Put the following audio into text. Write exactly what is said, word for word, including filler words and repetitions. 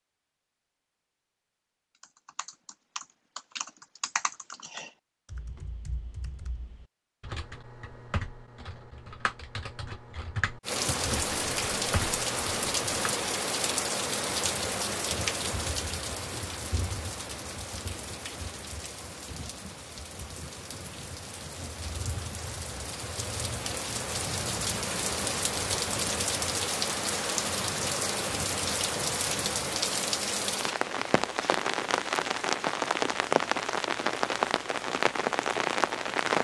(no speech)